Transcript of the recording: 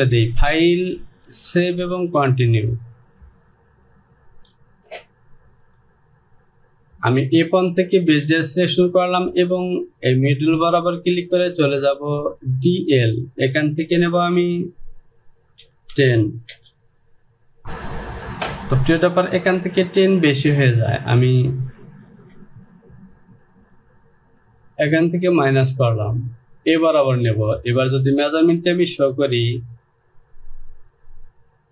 দেই file save এবং continue আমি A1 থেকে বেজিয়ার সিলেকশন করলাম এবং এই মিডল বরাবর ক্লিক করে চলে যাব DL এখান থেকে নেব আমি 10 তো প্রিয়টার এখান থেকে 10 বেশি হয়ে যায় আমি এখান থেকে মাইনাস করলাম এ বরাবর নেব এবার যদি মেজারমেন্টে আমি শো করি